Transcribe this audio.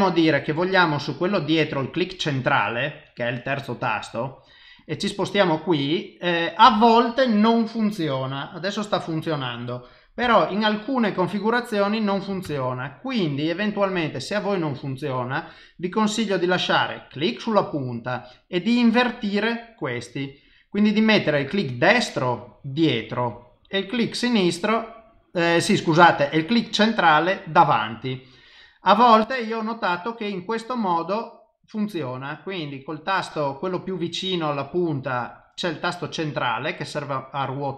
dire che vogliamo su quello dietro il click centrale, che è il terzo tasto, e ci spostiamo qui, a volte non funziona. Adesso sta funzionando, però in alcune configurazioni non funziona. Quindi eventualmente, se a voi non funziona, vi consiglio di lasciare clic sulla punta e di invertire questi, quindi di mettere il clic destro dietro e il clic sinistro, il clic centrale davanti. A volte io ho notato che in questo modo funziona, quindi col tasto quello più vicino alla punta c'è il tasto centrale che serve a ruotare